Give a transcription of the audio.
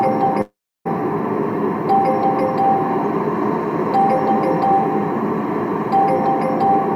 (no speech)